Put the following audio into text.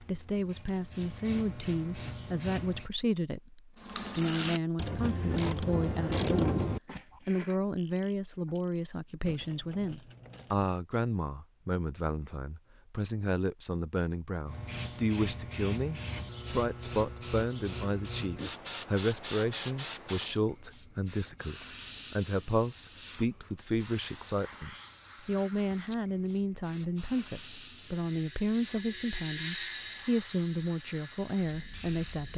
This day was passed in the same routine as that which preceded it. The young man was constantly employed out of doors, and the girl in various laborious occupations within. "Ah, Grandma," murmured Valentine, pressing her lips on the burning brow. "Do you wish to kill me?" Bright spot burned in either cheek. Her respiration was short and difficult, and her pulse beat with feverish excitement. The old man had in the meantime been pensive, but on the appearance of his companions he assumed a more cheerful air, and they sat down.